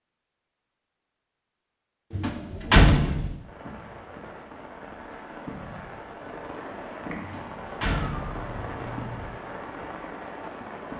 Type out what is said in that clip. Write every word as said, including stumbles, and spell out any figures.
(no speech)